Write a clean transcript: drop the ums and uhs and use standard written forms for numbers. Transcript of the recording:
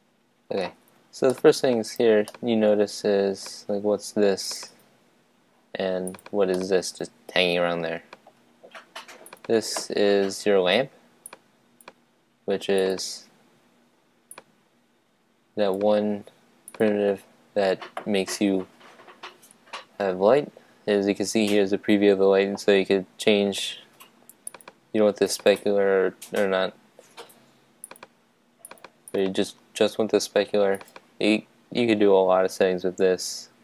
Okay, so the first thing is here you notice is like what's this and what is this just hanging around there. This is your lamp, which is that one primitive that makes you have light. As you can see, here's a preview of the light, and so you could change, you don't want this specular or not, but you just want the specular. You could do a lot of settings with this.